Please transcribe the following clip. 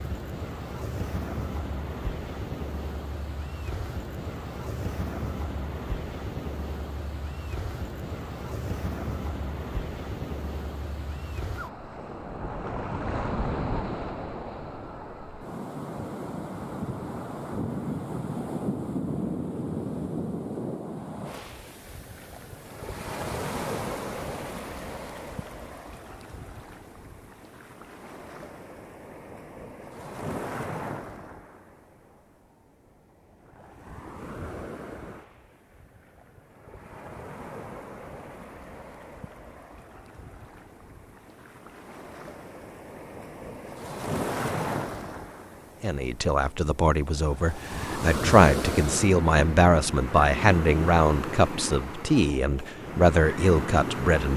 Till after the party was over, I tried to conceal my embarrassment by handing round cups of tea and rather ill-cut bread and